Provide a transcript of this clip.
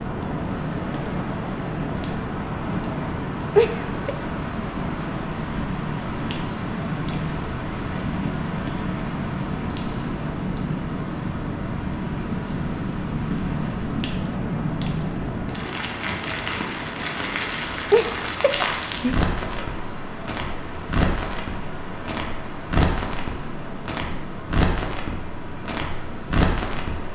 (no speech)